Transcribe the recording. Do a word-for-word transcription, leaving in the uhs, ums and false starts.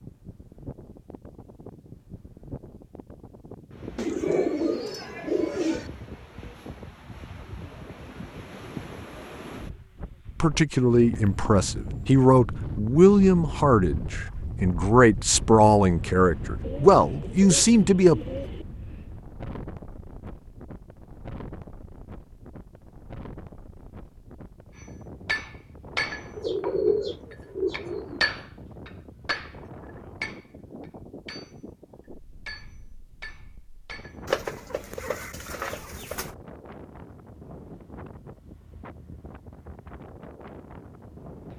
Particularly impressive. He wrote William Hardage in great sprawling character. Well, you seem to be a